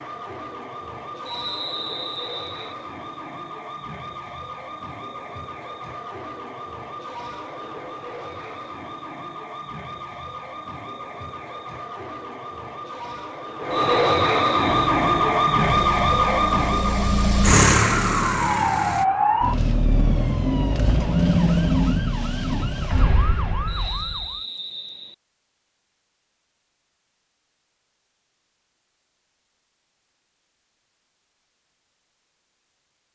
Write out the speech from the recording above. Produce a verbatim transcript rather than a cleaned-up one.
(no speech)